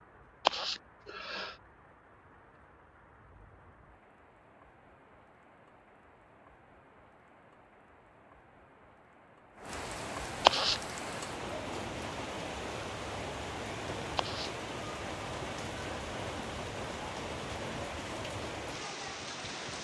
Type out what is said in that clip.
(no speech)